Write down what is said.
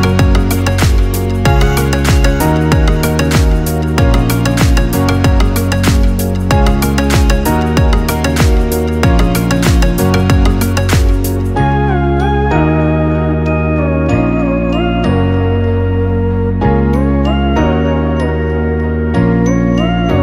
(no speech)